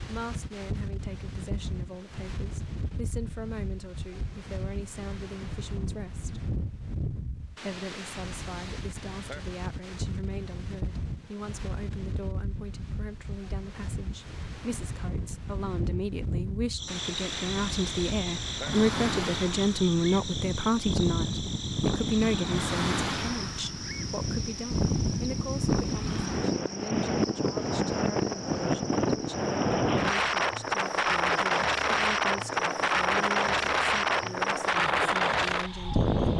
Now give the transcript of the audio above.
Masked-man, having taken possession of all the papers, listened for a moment or two if there were any sound within the Fisherman's Rest. Evidently satisfied that this dastardly outrage had remained unheard, he once more opened the door and pointed peremptorily down the passage. Mrs. Coates, alarmed immediately, wished they could get her out into the air, and regretted that her gentlemen were not with their party tonight. There could be no getting servants at carriage. What could be done? In the course of the conversation, I mentioned the childish terror and aversion which had been encouraged to the young street, the young gentleman.